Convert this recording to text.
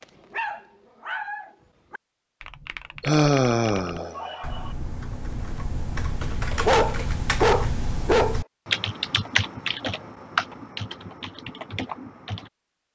(no speech)